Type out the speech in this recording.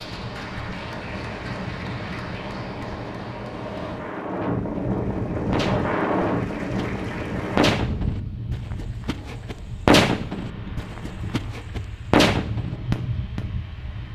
(no speech)